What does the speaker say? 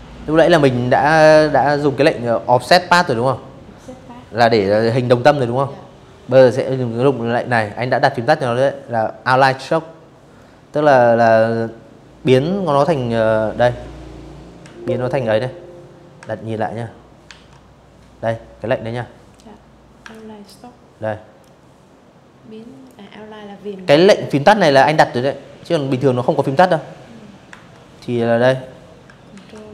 Lúc nãy là mình đã dùng cái lệnh offset path rồi đúng không? Là để hình đồng tâm rồi đúng không? Bây giờ sẽ dùng lệnh này, anh đã đặt phím tắt cho nó đấy, là Align Stroke. Tức là biến nó thành đây. Biến nó thành ấy đây. Đặt nhìn lại nhá. Đây, cái lệnh đấy nhá. Align Stroke. Đây. Biến Align là viền. Cái lệnh phím tắt này là anh đặt rồi đấy, chứ còn bình thường nó không có phím tắt đâu. Thì là đây.